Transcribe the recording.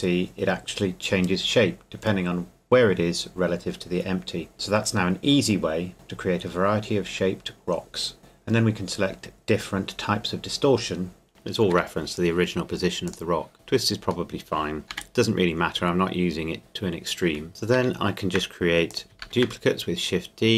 see it actually changes shape depending on where it is relative to the empty. So that's now an easy way to create a variety of shaped rocks. And then we can select different types of distortion. It's all reference to the original position of the rock. Twist is probably fine. Doesn't really matter, I'm not using it to an extreme. So then I can just create duplicates with Shift D.